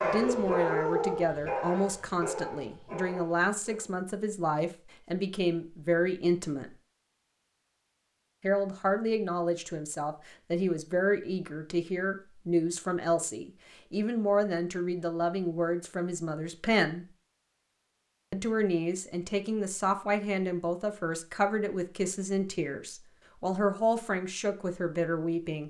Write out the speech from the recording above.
Dinsmore and I were together almost constantly during the last 6 months of his life and became very intimate. Harold hardly acknowledged to himself that he was very eager to hear news from Elsie, even more than to read the loving words from his mother's pen. To her knees, and taking the soft white hand in both of hers, covered it with kisses and tears, while her whole frame shook with her bitter weeping.